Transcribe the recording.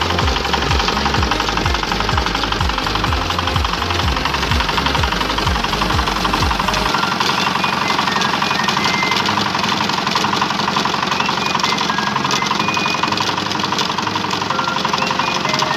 (no speech)